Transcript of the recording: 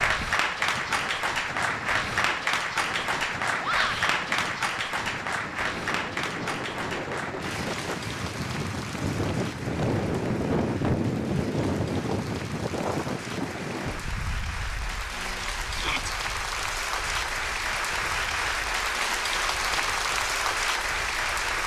(no speech)